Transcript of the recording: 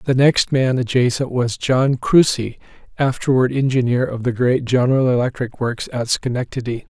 The next man adjacent was John Crucy, afterward engineer of the great General Electric Works at Schenectady.